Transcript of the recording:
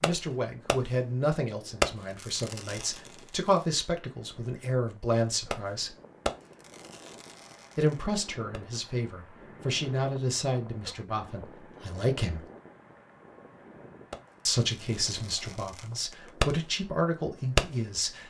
Mr. Wegg, who had had nothing else in his mind for several nights, took off his spectacles with an air of bland surprise. It impressed her in his favor, for she nodded aside to Mr. Boffin. "I like him." Such a case as Mr. Boffin's, what a cheap article ink is,